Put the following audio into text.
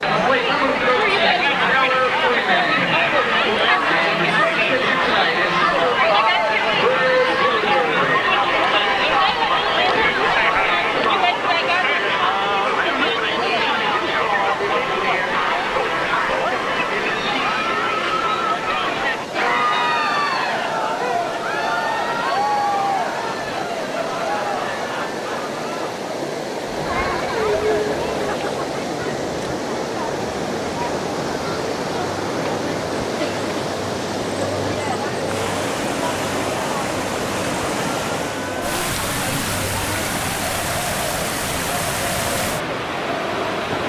(no speech)